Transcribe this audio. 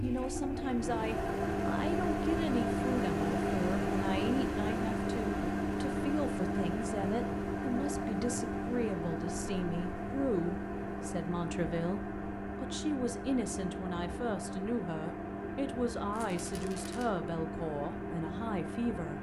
You know, sometimes I don't get any food out of work when I eat, and I have to feel for things, and it must be disagreeable to see me through, said Montraville. But she was innocent when I first knew her. It was I seduced her, Belcour, in a high fever.